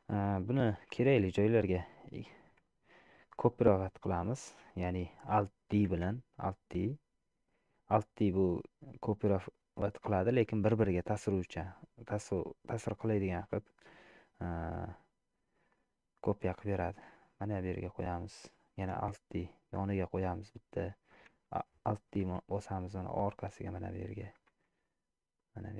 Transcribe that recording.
Buni kerakli joylarga kopirovать qilamiz, ya'ni Alt D bilan. Alt D bu kopirovать qiladi, lekin bir-biriga ta'sir qiladigan qilib kopiya qilib beradi. Mana bu yerga qo'yamiz. Yana Alt D yoniga qo'yamiz. Bitta Alt D bosamiz, mana orqasiga mana bu yerga. Mana bu